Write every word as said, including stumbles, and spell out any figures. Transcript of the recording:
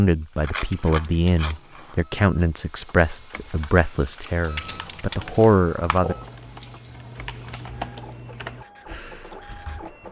by the people of the inn. Their countenance expressed a breathless terror, but the horror of other...